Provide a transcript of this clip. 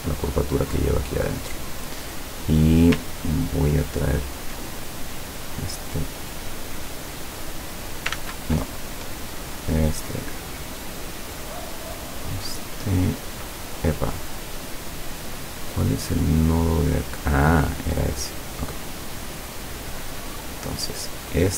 la curvatura que lleva aquí adentro. Y voy a traer epa, ¿cuál es el nodo de acá? Era ese. Okay. Entonces